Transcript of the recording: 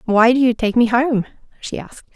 "Why do you take me home?" she asked.